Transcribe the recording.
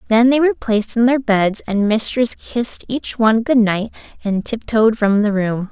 Then they were placed in their beds, and Mistress kissed each one good night and tiptoed from the room.